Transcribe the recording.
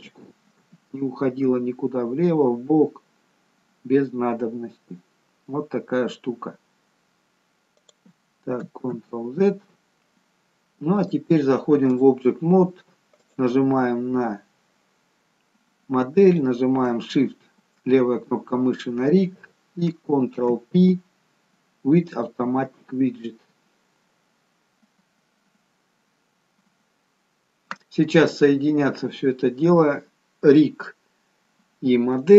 не уходила никуда влево, вбок, без надобности. Вот такая штука. Так, Ctrl-Z. Ну а теперь заходим в Object Mode, нажимаем на модель, нажимаем Shift, левая кнопка мыши на Rig и Ctrl-P with Automatic Widget. Сейчас соединятся все это дело, Rig и модель.